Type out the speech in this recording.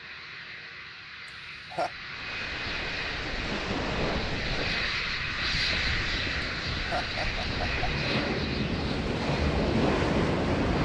(no speech)